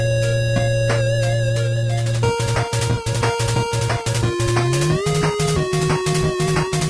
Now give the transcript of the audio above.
(no speech)